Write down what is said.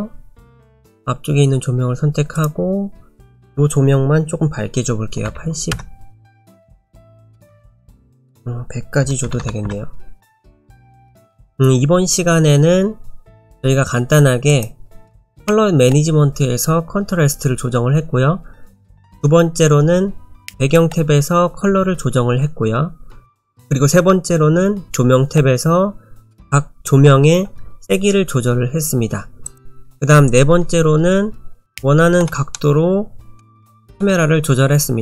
앞쪽에 있는 조명을 선택하고 이 조명만 조금 밝게 줘볼게요. 80 100까지 줘도 되겠네요. 이번 시간에는 저희가 간단하게 컬러 매니지먼트에서 컨트라스트를 조정을 했고요. 두 번째로는 배경 탭에서 컬러를 조정을 했고요. 그리고 세 번째로는 조명 탭에서 각 조명의 세기를 조절을 했습니다. 그 다음 네 번째로는 원하는 각도로 카메라를 조절했습니다.